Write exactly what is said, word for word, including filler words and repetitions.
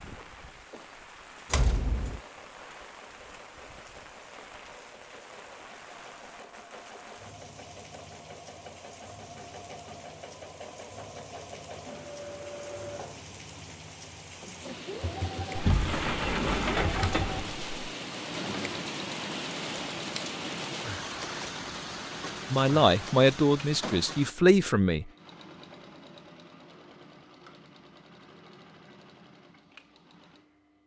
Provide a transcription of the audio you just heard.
My life, my adored mistress, you flee from me.